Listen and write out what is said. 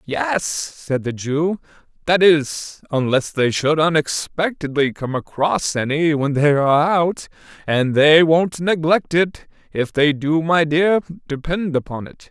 "Yes," said the Jew. "That is, unless they should unexpectedly come across any when they are out, and they won't neglect it. If they do, my dear, depend upon it,